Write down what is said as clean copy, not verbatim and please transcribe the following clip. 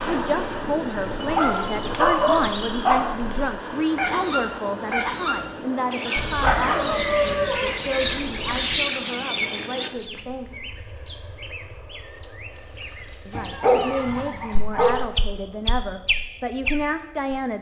had just told her plainly that currant wine wasn't meant to be drunk 3 tumblerfuls at a time, and that if a child was so greedy, I'd silver her up with a right good spanking. Right, his name made me more addlepated than ever, but you can ask Diana